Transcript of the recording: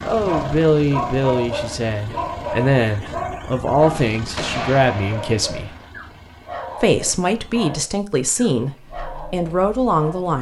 "Oh, Billy, Billy," she said. And then, of all things, she grabbed me and kissed me. Face might be distinctly seen, and rode along the line